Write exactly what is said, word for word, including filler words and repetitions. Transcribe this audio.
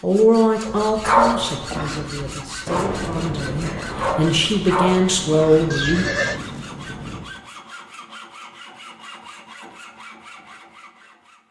Alright, I'll consequently of it still pondering, and she began slowly.